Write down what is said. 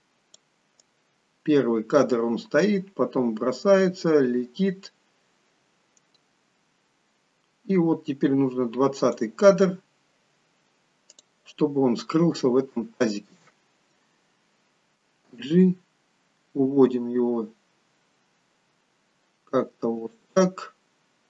Первый кадр он стоит, потом бросается, летит. И вот теперь нужно 20-й кадр, чтобы он скрылся в этом тазике. G. Уводим его как-то вот так.